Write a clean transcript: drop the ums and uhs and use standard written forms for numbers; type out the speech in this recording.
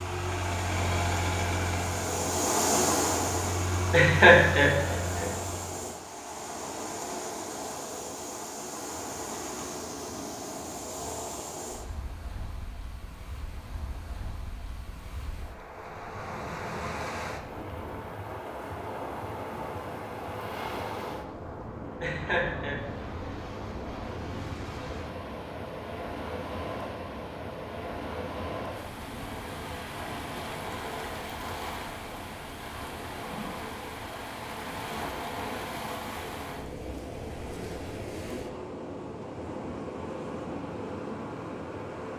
(no speech)